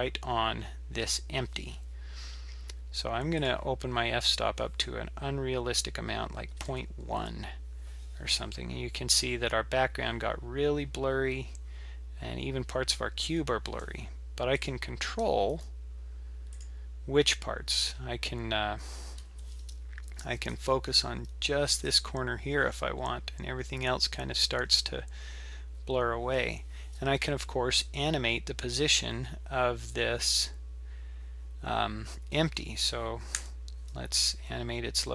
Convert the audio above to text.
right on this empty. So I'm going to open my f-stop up to an unrealistic amount like 0.1 or something. And you can see that our background got really blurry, and even parts of our cube are blurry. But I can control which parts. I can focus on just this corner here if I want, and everything else kind of starts to blur away. And I can of course animate the position of this empty. So let's animate its